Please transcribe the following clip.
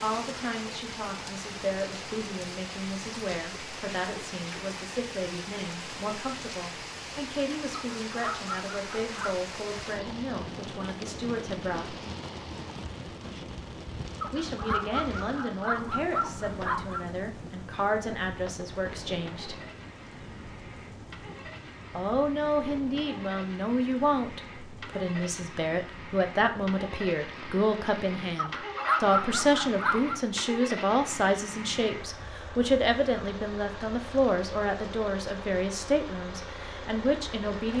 All the time that she talked, Mrs. Barrett was busy in making Mrs. Ware, for that it seemed was the sick lady's name, more comfortable, and Katy was feeding Gretchen out of a big bowl full of bread and milk which one of the stewards had brought. "We shall meet again in London or in Paris," said one to another, and cards and addresses were exchanged. "Oh, no, indeed, Mum, no, you won't," put in Mrs. Barrett, who at that moment appeared, gruel cup in hand, saw a procession of boots and shoes of all sizes and shapes, which had evidently been left on the floors or at the doors of various staterooms, and which, in obedience